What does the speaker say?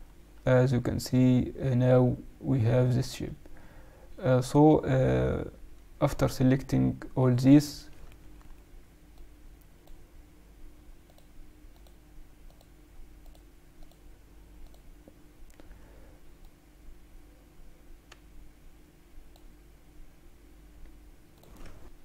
as you can see. Now we have this shape. After selecting all these,